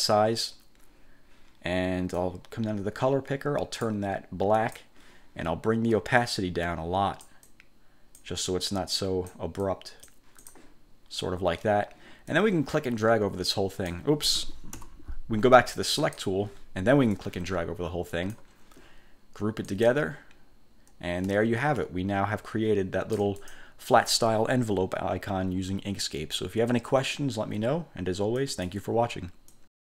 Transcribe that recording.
size. And I'll come down to the color picker, I'll turn that black, and I'll bring the opacity down a lot, just so it's not so abrupt, sort of like that. And then we can click and drag over this whole thing. Oops. We can go back to the select tool, and then we can click and drag over the whole thing, group it together, and there you have it. We now have created that little flat style envelope icon using Inkscape. So if you have any questions, let me know, and as always, thank you for watching.